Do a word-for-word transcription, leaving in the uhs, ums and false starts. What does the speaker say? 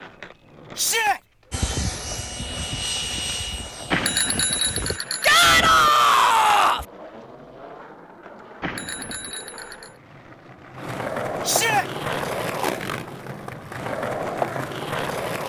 Shit! Get off! Shit!